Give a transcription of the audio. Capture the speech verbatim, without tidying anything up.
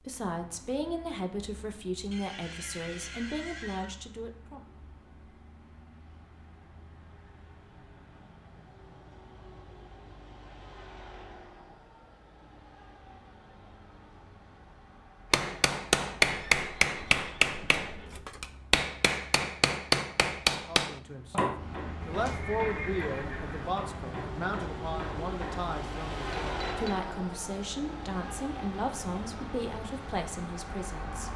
Besides, being in the habit of refuting their adversaries and being obliged to do it promptly. To himself. The left forward wheel of the box car mounted upon one of the ties from the Polite conversation, dancing, and love songs would be out of place in his presence.